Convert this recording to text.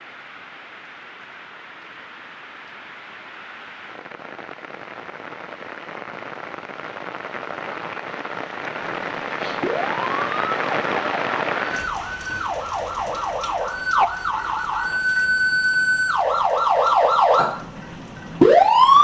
(no speech)